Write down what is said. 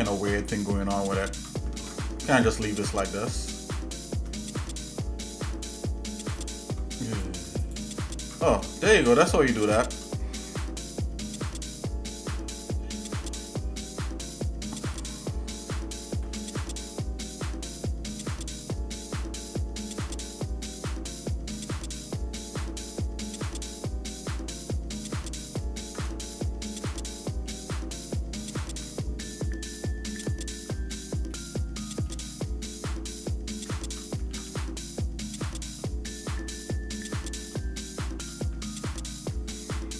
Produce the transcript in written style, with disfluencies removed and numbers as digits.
a weird thing going on with it. Can't just leave this like this. Oh, there you go. That's how you do that.